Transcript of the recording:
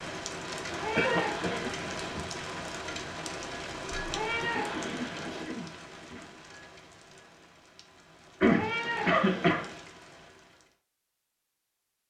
(no speech)